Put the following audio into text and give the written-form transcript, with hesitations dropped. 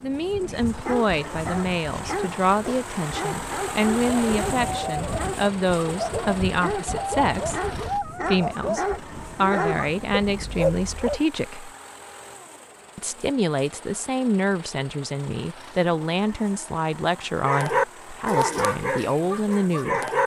The means employed by the males to draw the attention and win the affection of those of the opposite sex, females, are varied and extremely strategic. It stimulates the same nerve centers in me that a lantern slide lecture on Palestine, the Old and the New.